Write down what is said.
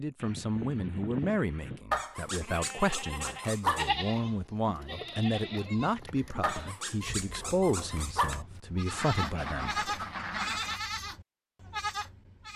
from some women who were merrymaking, that without question their heads were warm with wine, and that it would not be proper he should expose himself to be affronted by them.